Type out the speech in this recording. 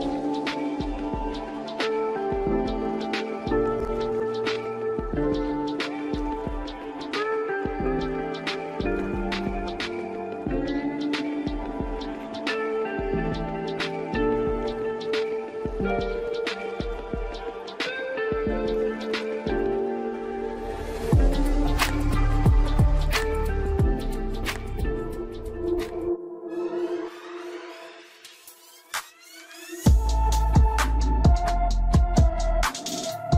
(no speech)